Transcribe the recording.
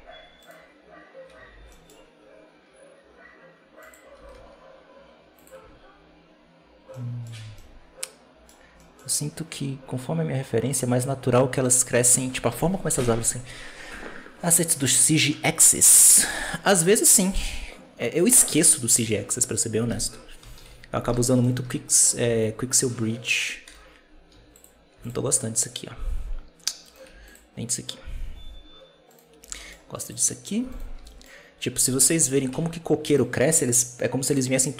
Eu sinto que, conforme a minha referência, é mais natural que elas crescem, tipo a forma como essas árvores assim. Assets do Siege Access. Às vezes sim. Eu esqueço do Siege Access, pra ser bem honesto. Eu acabo usando muito Quixel Bridge. Não tô gostando disso aqui, ó. Nem disso aqui. Gosto disso aqui. Tipo, se vocês verem como que coqueiro cresce, é como se eles viessem